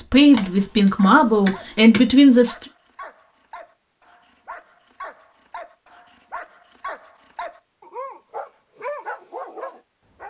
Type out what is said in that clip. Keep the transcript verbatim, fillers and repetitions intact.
paved with pink marble, and between the st-